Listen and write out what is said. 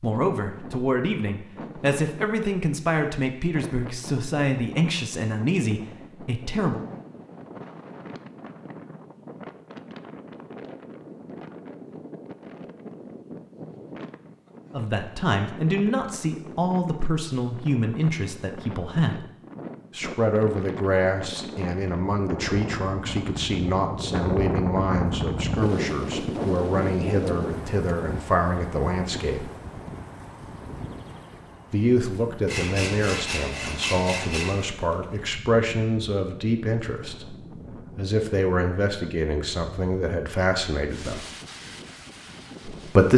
Moreover, toward evening, as if everything conspired to make Petersburg society anxious and uneasy, a terrible of that time, and do not see all the personal human interest that people had. Spread over the grass and in among the tree trunks he could see knots and waving lines of skirmishers who were running hither and thither and firing at the landscape. The youth looked at the men nearest him and saw, for the most part, expressions of deep interest, as if they were investigating something that had fascinated them. But